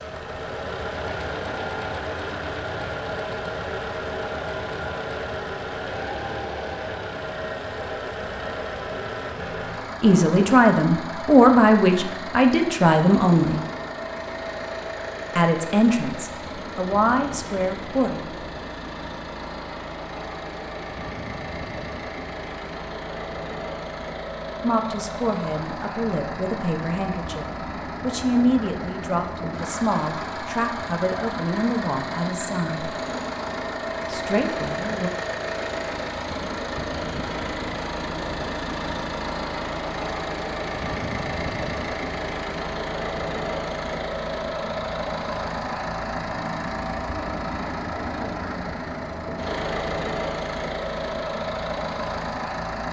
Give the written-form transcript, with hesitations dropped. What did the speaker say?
Easily try them, or by which I did try them only. At its entrance, a wide square portal. Mopped his forehead and upper lip with a paper handkerchief, which he immediately dropped into the small, trap-covered opening in the wall at his side. Straightway,